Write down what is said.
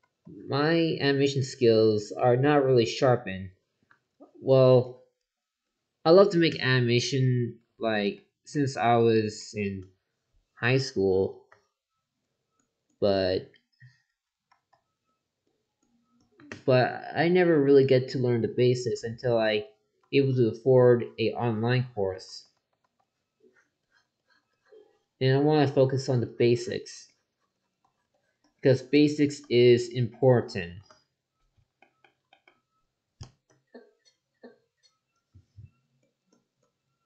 my animation skills are not really sharpened. Well, I love to make animation like since I was in high school, but I never really get to learn the basics until I able to afford a online course. And I want to focus on the basics because basics is important.